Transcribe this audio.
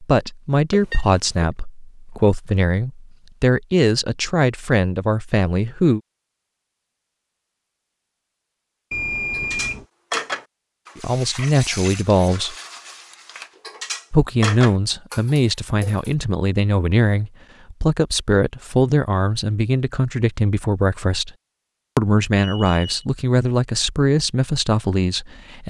"But, my dear Podsnap," quoth Venarium, "there is a tried friend of our family who—" almost naturally devolves. Pokéunknowns, amazed to find how intimately they know Venarium, pluck up spirit, fold their arms, and begin to contradict him before breakfast. Mortimer's man arrives, looking rather like a spurious Mephistopheles,